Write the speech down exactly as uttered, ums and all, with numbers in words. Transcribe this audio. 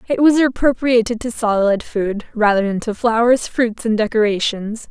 It was appropriated to solid food rather than to flowers, fruits, and decorations.